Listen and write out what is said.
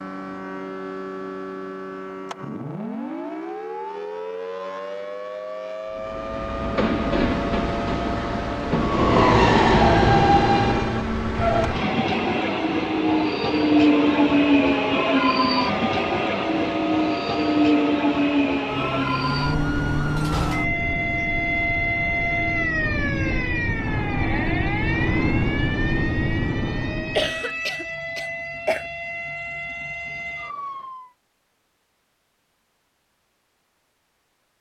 (no speech)